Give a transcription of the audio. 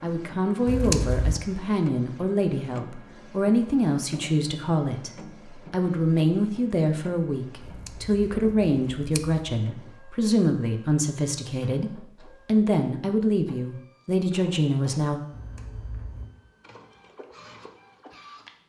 I would convoy you over as companion or lady help, or anything else you choose to call it. I would remain with you there for a week, till you could arrange with your Gretchen, presumably unsophisticated, and then I would leave you. Lady Georgina was now